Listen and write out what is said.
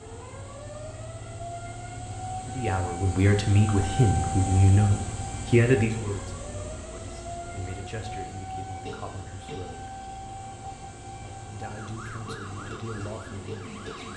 The hour when we are to meet with him whom you know. He added these words in a low voice and made a gesture indicating the Copmanhurst Road. And I do counsel you to deal lawfully with